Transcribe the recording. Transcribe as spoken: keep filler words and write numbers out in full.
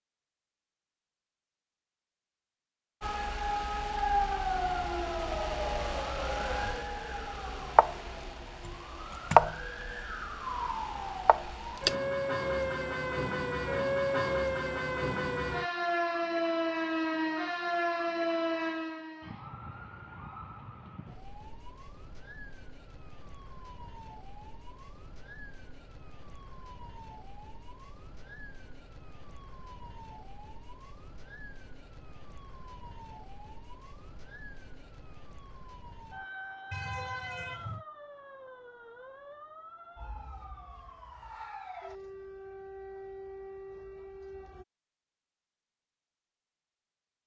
(no speech)